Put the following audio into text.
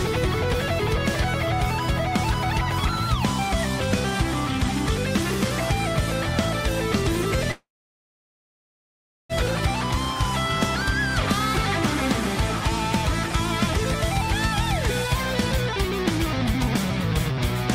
(no speech)